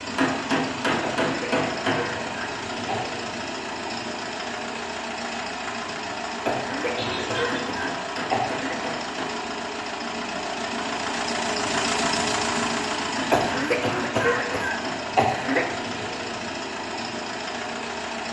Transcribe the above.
(no speech)